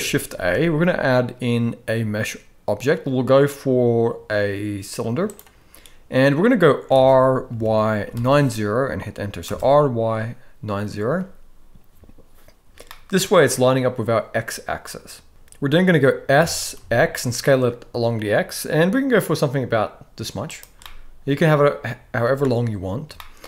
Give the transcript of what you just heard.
Shift A, we're going to add in a mesh object. We'll go for a cylinder and we're going to go RY90 and hit enter. So RY90. This way it's lining up with our X-axis. We're then going to go SX and scale it along the X, and we can go for something about this much. You can have it however long you want.